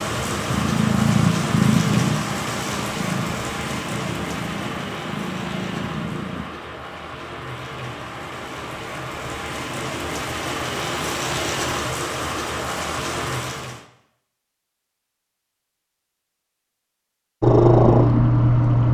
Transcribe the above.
(no speech)